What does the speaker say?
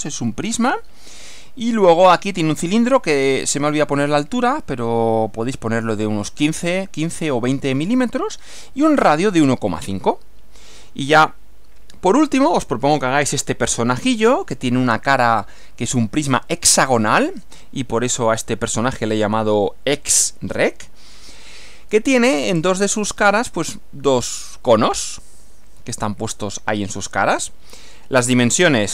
es un prisma. Y luego aquí tiene un cilindro que se me olvida poner la altura, pero podéis ponerlo de unos 15 o 20 milímetros y un radio de 1,5. Y ya, por último, os propongo que hagáis este personajillo que tiene una cara que es un prisma hexagonal y por eso a este personaje le he llamado X-Rec, que tiene en dos de sus caras pues dos conos que están puestos ahí en sus caras. Las dimensiones